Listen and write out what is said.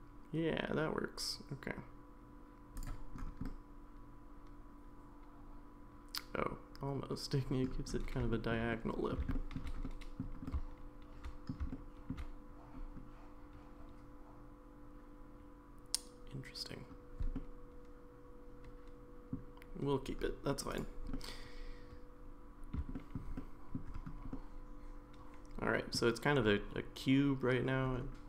Yeah, that works. Okay. Oh, almost. It gives it kind of a diagonal lip. Interesting. We'll keep it. That's fine. Alright, so it's kind of a cube right now.